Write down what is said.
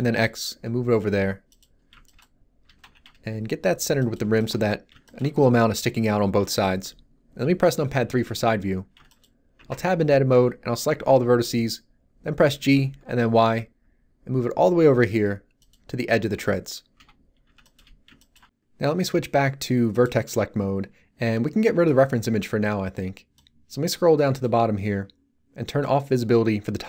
and then X, and move it over there. And get that centered with the rim so that an equal amount is sticking out on both sides. And let me press numpad 3 for side view. I'll tab into edit mode, and I'll select all the vertices, then press G and then Y, and move it all the way over here to the edge of the treads. Now let me switch back to vertex select mode, and we can get rid of the reference image for now, I think. So let me scroll down to the bottom here, and turn off visibility for the top